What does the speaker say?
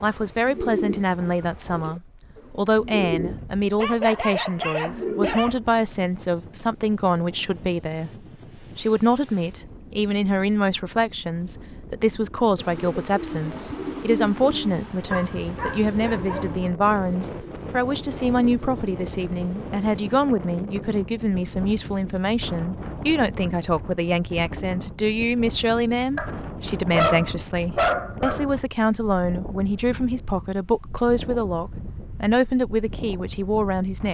Life was very pleasant in Avonlea that summer, although Anne, amid all her vacation joys, was haunted by a sense of something gone which should be there. She would not admit, even in her inmost reflections, that this was caused by Gilbert's absence. "It is unfortunate," returned he, "that you have never visited the environs, for I wish to see my new property this evening, and had you gone with me, you could have given me some useful information." "You don't think I talk with a Yankee accent, do you, Miss Shirley, ma'am?" she demanded anxiously. Scarcely was the Count alone when he drew from his pocket a book closed with a lock, and opened it with a key which he wore round his neck.